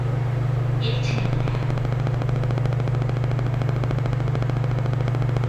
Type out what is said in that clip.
(no speech)